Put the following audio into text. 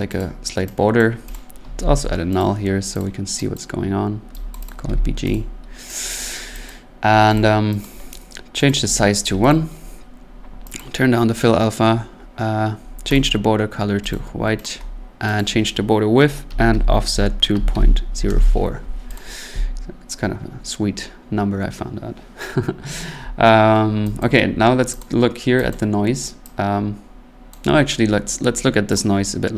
like a slight border. Let's also add a null here so we can see what's going on. Call it BG. And change the size to 1. Turn down the fill alpha. Change the border color to white. And change the border width and offset 2.04. It's kind of a sweet number, I found out. Okay, now let's look here at the noise. No, actually, let's look at this noise a bit